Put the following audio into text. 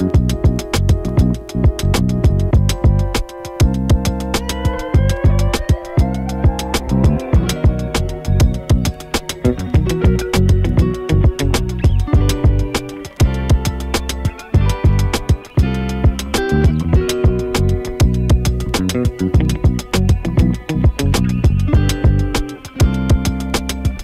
(no speech)